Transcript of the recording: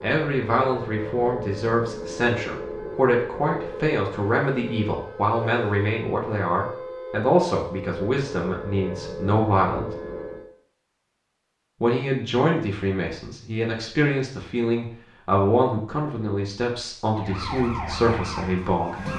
Every violent reform deserves censure, for it quite fails to remedy evil while men remain what they are, and also because wisdom needs no violence. When he had joined the Freemasons, he had experienced the feeling of one who confidently steps onto the smooth surface of a bog.